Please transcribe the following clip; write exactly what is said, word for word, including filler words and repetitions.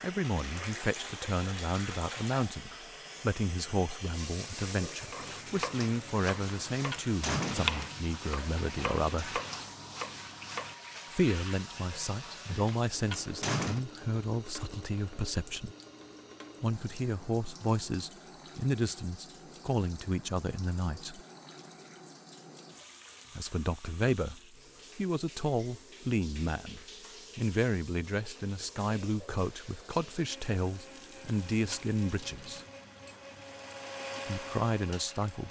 Every morning he fetched a turner round about the mountain, letting his horse ramble at a venture, whistling forever the same tune, some negro melody or other. Fear lent my sight and all my senses the unheard-of subtlety of perception. One could hear hoarse voices in the distance calling to each other in the night. As for Doctor Weber, he was a tall, lean man, invariably dressed in a sky-blue coat with codfish tails and deerskin breeches. He cried in a stifled